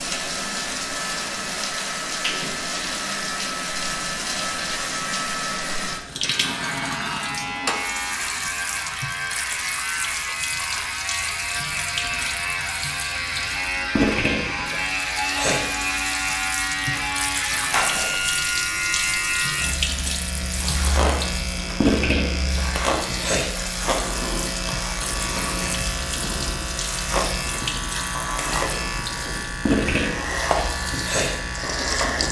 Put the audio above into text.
(no speech)